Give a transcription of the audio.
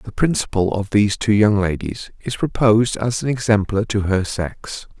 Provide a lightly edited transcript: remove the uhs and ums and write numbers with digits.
The principal of these two young ladies is proposed as an exemplar to her sex.